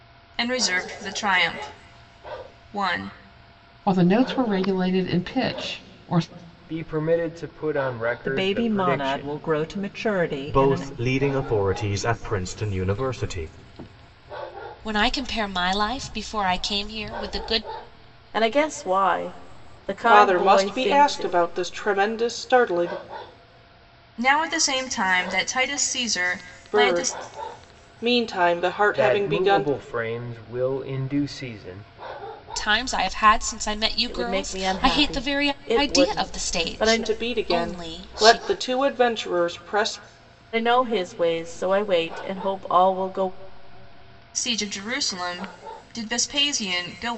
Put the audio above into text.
and reserved for the Triumph. 1. While the notes were regulated in pitch, or be permitted to put on record the baby monad will grow to maturity. Both leading authorities at Princeton University. When I compare my life before I came here with the good... And I guess why. The Father must be asked about this tremendous, startling... Now at the same time that Titus Caesar planned to... Meantime, the heart having begun... movable frames will in due season... Times I have had since I met you girls, I hate the very idea of the stage. But I'm to beat again. Let the two adventurers press... I know his ways, so I wait and hope all will go... Siege of Jerusalem, did Vespasian go...